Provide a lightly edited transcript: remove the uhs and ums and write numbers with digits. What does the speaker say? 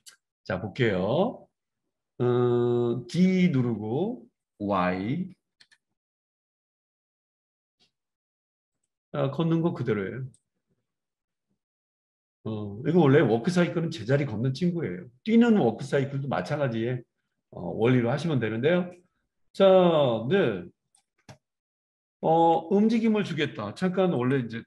자, 볼게요. D 누르고 Y. 걷는 거 그대로예요. 이거 원래 워크사이클은 제자리 걷는 친구예요. 뛰는 워크사이클도 마찬가지의 원리로 하시면 되는데요. 자, 네. 움직임을 주겠다. 잠깐 원래 이제